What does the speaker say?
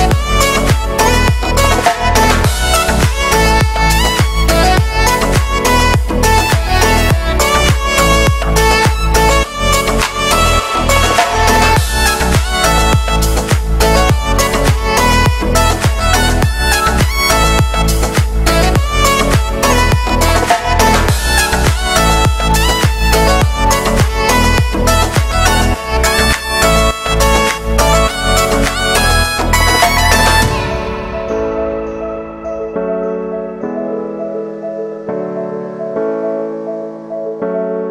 (no speech)